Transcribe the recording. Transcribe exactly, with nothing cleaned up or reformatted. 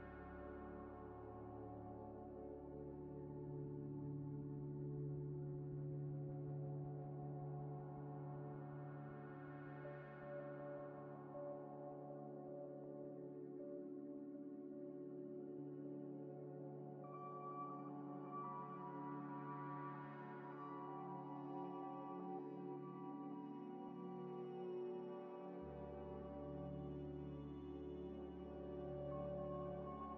(no speech)